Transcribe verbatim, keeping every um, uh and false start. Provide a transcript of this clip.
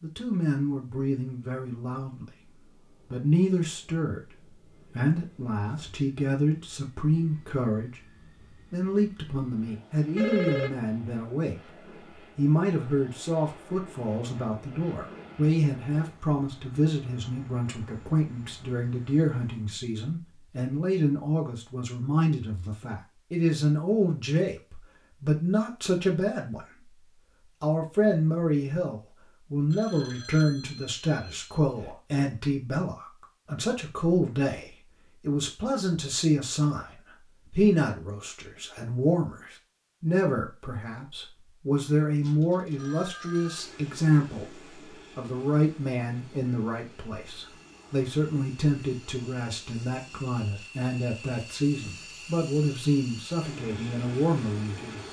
The two men were breathing very loudly, but neither stirred, and at last he gathered supreme courage and leaped upon the meat. Had either of the men been awake, he might have heard soft footfalls about the door. Ray had half promised to visit his New Brunswick acquaintance during the deer hunting season, and late in August was reminded of the fact. It is an old jape, but not such a bad one. Our friend Murray Hill will never return to the status quo ante belloc. On such a cold day, it was pleasant to see a sign, peanut roasters and warmers. Never, perhaps, was there a more illustrious example of the right man in the right place. They certainly tempted to rest in that climate and at that season, but would have seemed suffocating in a warmer region.